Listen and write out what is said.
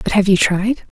But have you tried?